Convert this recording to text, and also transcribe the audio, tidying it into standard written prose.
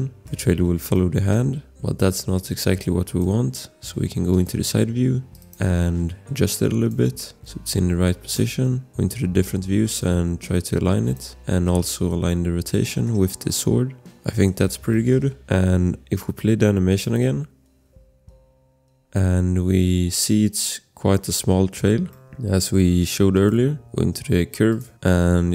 the trader will follow the hand, but that's not exactly what we want. So we can go into the side view and adjust it a little bit so it's in the right position. Go into the different views and try to align it, and also align the rotation with the sword. I think that's pretty good. And if we play the animation again, and we see it's quite a small trail as we showed earlier, go into the curve and